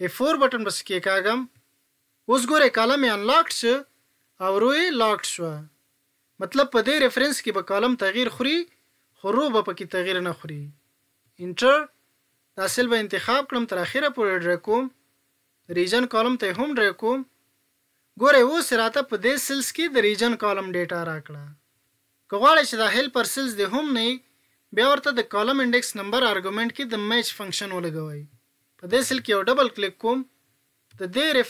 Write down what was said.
F4 بټن بس کې کاږم. اوس ګوره کالم انلاکډ شو او رو یې لاکډ شو. مطلب په دې ریفرنس کې به کالم تغییر خوري خو رو به پکې تغییر نه خوري. انټر دا سیل به انتخاب کړم تر اخره پورې ډریګ کوم. ریجن کالم ته هم ډریګ کوم. ګوره اوس راته په دې سیلز کې د ریجن کالم ډیټا راکړه. که غواړئ چې دا هیلپر سیلز دې هم نه بیا ورته د کالم انډیکس نمبر آرګومنټ کې د میچ فنکشن ولګوئ. په دې سیل کې یو ډبل کلیک کوم. د دې